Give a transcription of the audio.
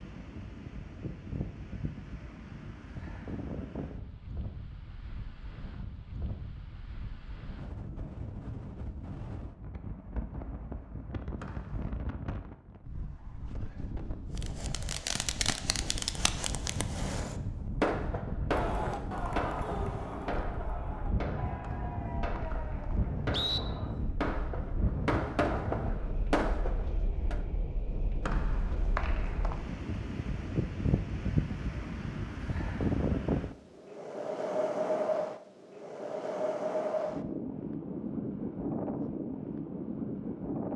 (no speech)